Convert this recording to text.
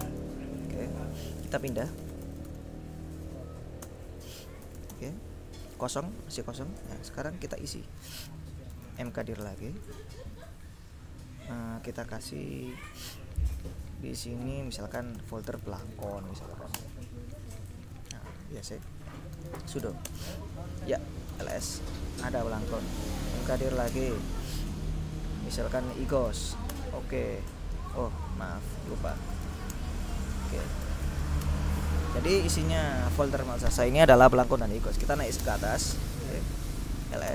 Oke, kita pindah. Oke, kosong, masih kosong. Nah, sekarang kita isi mkdir lagi. Nah, kita kasih di sini misalkan folder Blankon misalkan. Nah, biasa sudo ya ls ada Blankon, mkdir lagi misalkan igos. Oke. Oh maaf, lupa. Oke, jadi isinya folder Malsasa ini adalah Blankon dan igos. Kita naik ke atas. Oke.